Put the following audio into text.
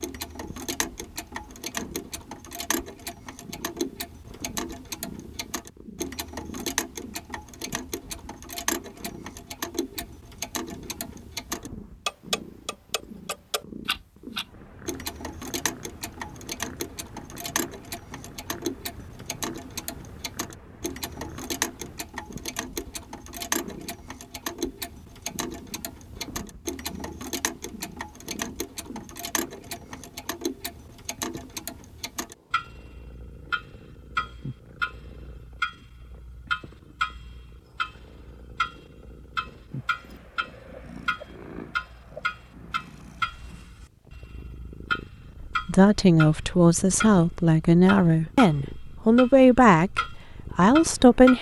darting off towards the south like an arrow. Then, on the way back, I'll stop and